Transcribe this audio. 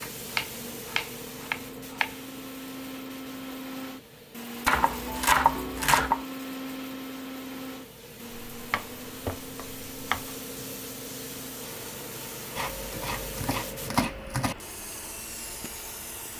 (no speech)